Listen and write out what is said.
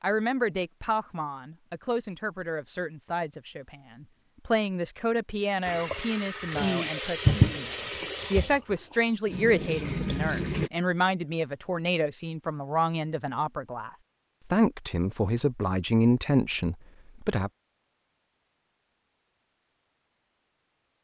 I remember Dake Pachmann, a close interpreter of certain sides of Chopin, playing this coda piano, pianissimo, and fortissimo. The effect was strangely irritating to the nerves, and reminded me of a tornado seen from the wrong end of an opera glass. Thanked him for his obliging intention, but